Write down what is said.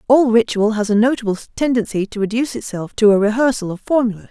All ritual has a notable tendency to reduce itself to a rehearsal of formula.